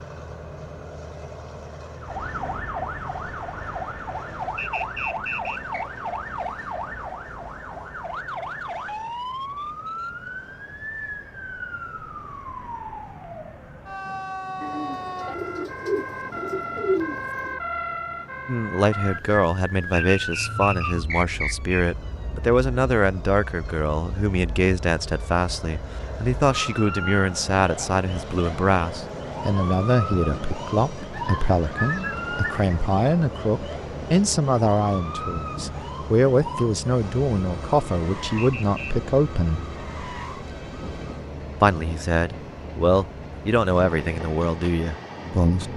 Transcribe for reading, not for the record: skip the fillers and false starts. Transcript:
Light-haired girl had made Vivacious fond of his martial spirit, but there was another and darker girl whom he had gazed at steadfastly, and he thought she grew demure and sad at sight of his blue and brass. And another he had a picklock, a pelican, a crampire, a crook, and some other iron tools, wherewith there was no door nor coffer which he would not pick open. Finally he said, "Well, you don't know everything in the world, do you?" Bones